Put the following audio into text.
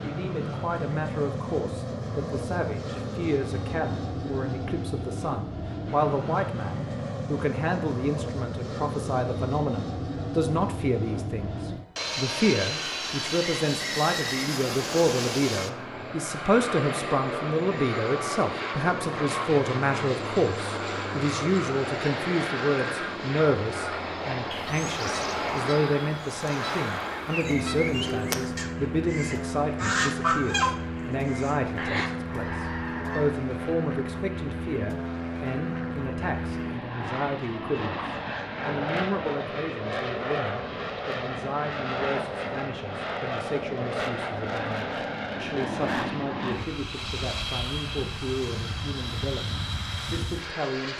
We deem it quite a matter of course that the savage fears a cannon or an eclipse of the sun, while the white man, who can handle the instrument and prophesy the phenomenon, does not fear these things. The fear, which represents flight of the ego before the libido, is supposed to have sprung from the libido itself. Perhaps it was thought a matter of course. It is usual to confuse the words nervous and anxious as though they meant the same thing. Under these circumstances, libidinous excitement disappears and anxiety takes its place, both in the form of expectant fear and in attacks and anxiety equivalents. On innumerable occasions we have learned that anxiety neurosis vanishes when the sexual misuse is abandoned. Actually, such as might be attributed to that primeval period of human development. This would tally in